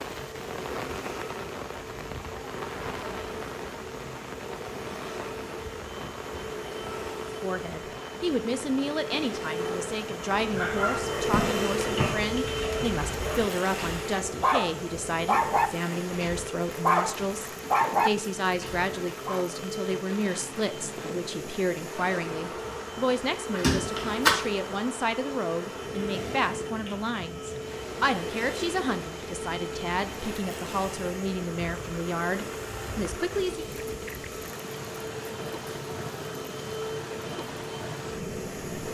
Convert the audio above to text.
Forehead. He would miss a meal at any time for the sake of driving a horse, talking horse with a friend. They must have filled her up on dusty hay, he decided, examining the mare's throat and nostrils. Stacy's eyes gradually closed until they were mere slits, through which he peered inquiringly. The boy's next move was to climb a tree at one side of the road and make fast one of the lines. I don't care if she's 100, decided Tad, picking up the halter and leading the mare from the yard. And as quickly as he